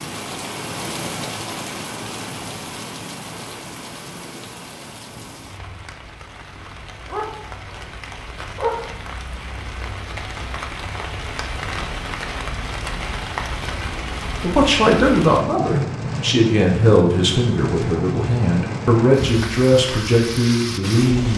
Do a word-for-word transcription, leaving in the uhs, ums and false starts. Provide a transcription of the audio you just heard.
What shall I do, godmother? She again held his finger with her little hand. Her wretched dress projected the lean